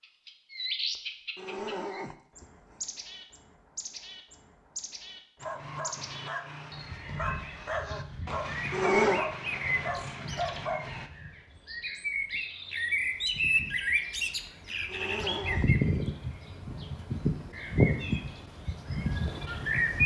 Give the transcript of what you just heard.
(no speech)